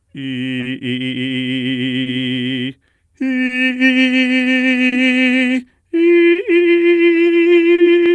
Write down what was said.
(no speech)